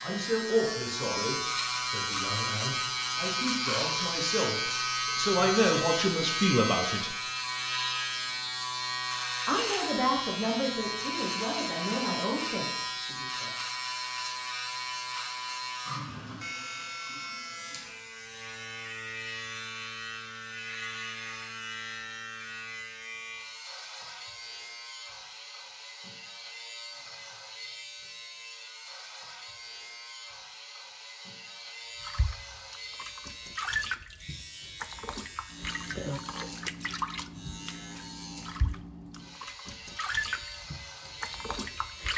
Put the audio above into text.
I'm so awfully sorry, said the young man. I keep dogs myself, so I know what you must feel about it. I know the back of number 13 as well as I know my own face, Ziggy said.